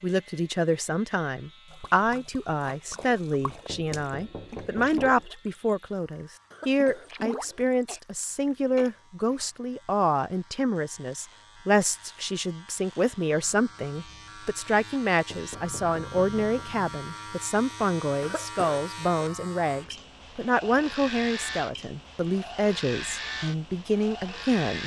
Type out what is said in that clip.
We looked at each other some time, eye to eye, steadily, she and I, but mine dropped before Clodagh's. Here I experienced a singular, ghostly awe and timorousness, lest she should sink with me or something. But striking matches, I saw an ordinary cabin with some fungoids, skulls, bones, and rags, but not one coherent skeleton. The leaf edges and beginning again.